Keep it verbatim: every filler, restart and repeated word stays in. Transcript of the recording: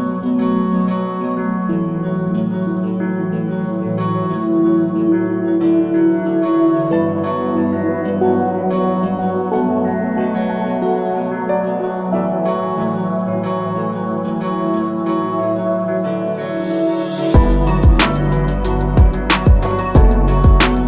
(no speech)